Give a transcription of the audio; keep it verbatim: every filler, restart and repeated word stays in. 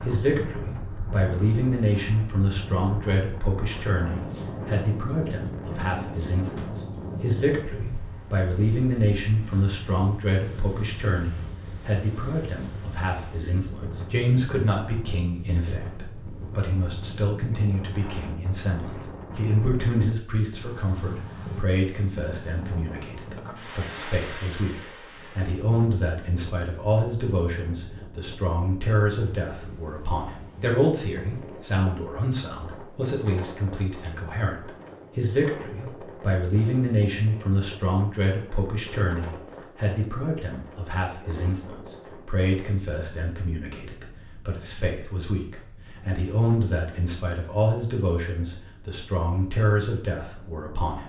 His victory, by relieving the nation from the strong dread of Popish tyranny, had deprived him of half his influence. His victory, by relieving the nation from the strong dread of Popish tyranny, had deprived him of half his influence. James could not be king in effect, but he must still continue to be king in semblance. He importuned his priests for comfort, prayed, confessed, and communicated. But his faith was weak, and he owned that, in spite of all his devotions, the strong terrors of death were upon him. Their old theory, sound or unsound, was at least complete and coherent. His victory, by relieving the nation from the strong dread of Popish tyranny, had deprived him of half his influence, prayed, confessed, and communicated. But his faith was weak, and he owned that, in spite of all his devotions, the strong terrors of death were upon him.